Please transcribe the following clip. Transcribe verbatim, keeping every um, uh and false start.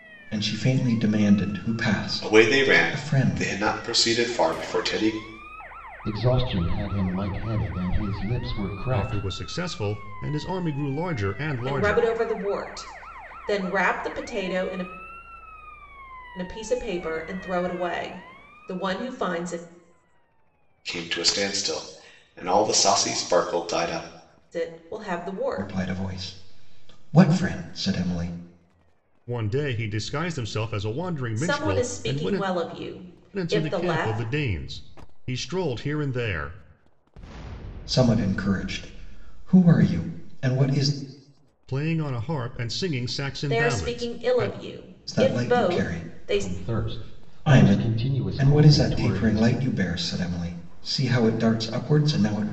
And she faintly demanded who passed. Away they ran. A friend. They had not proceeded far before Teddy... Exhaustion had him lightheaded, and his lips were cracked. Alfred was successful, and his army grew larger and larger. And rub it over the wart. Then wrap the potato in a, in a piece of paper and throw it away. The one who finds it came to a standstill, and all the saucy sparkle died out. It will have the wart, replied a voice. What friend? Said Emily. One day he disguised himself as a wandering minstrel. Someone is speaking and went well of you. Into if the, the camp left, of the Danes. He strolled here and there. Someone encouraged. Who are you, and what is... Playing on a harp and singing Saxon they ballads. They are speaking ill of you. Is that if light both, you carry? They... Thirst. I am it. And what is that tapering light you bear, said Emily. See how it darts upwards, and now it